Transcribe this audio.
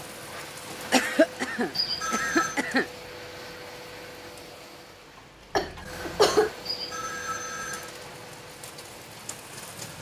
(no speech)